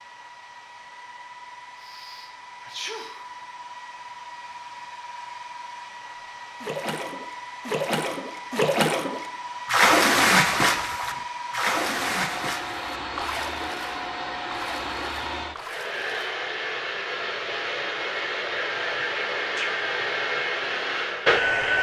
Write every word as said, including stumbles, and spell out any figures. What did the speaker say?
(no speech)